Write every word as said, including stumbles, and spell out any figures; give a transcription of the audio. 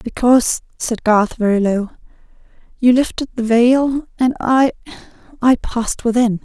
"Because," said Garth very low, "you lifted the veil, and I... I passed within."